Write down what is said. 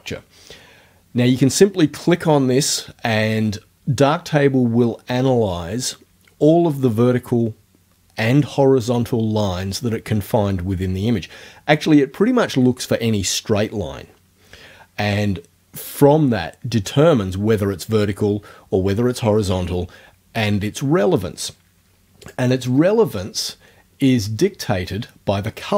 Now you can simply click on this and Darktable will analyze all of the vertical and horizontal lines that it can find within the image. Actually, it pretty much looks for any straight line, and from that determines whether it's vertical or whether it's horizontal and its relevance. And its relevance is dictated by the color.